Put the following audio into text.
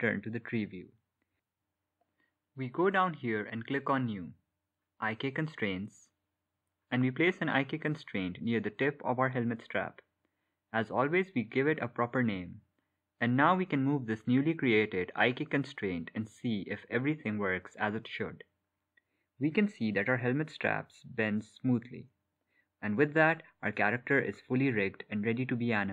turn to the tree view. We go down here and click on New, IK Constraints, and we place an IK constraint near the tip of our helmet strap. As always, we give it a proper name. And now we can move this newly created IK constraint and see if everything works as it should. We can see that our helmet straps bend smoothly. And with that, our character is fully rigged and ready to be animated.